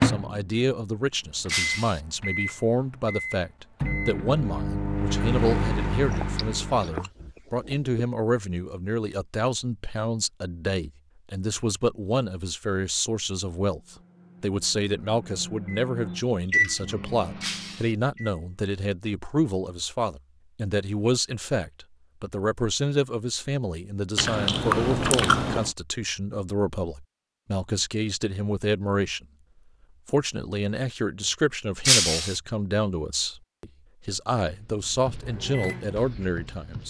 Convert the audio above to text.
Some idea of the richness of these mines may be formed by the fact that one mine, which Hannibal had inherited from his father, brought into him a revenue of nearly 1,000 pounds a day, and this was but one of his various sources of wealth. They would say that Malchus would never have joined in such a plot had he not known that it had the approval of his father, and that he was, in fact, but the representative of his family in the design for overthrowing the constitution of the Republic. Malchus gazed at him with admiration. Fortunately, an accurate description of Hannibal has come down to us. His eye, though soft and gentle at ordinary times,